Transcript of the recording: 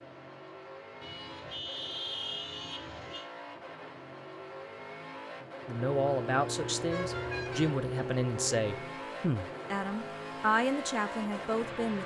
Know all about such things, Jim would happen in and say, Adam, I and the chaplain have both been with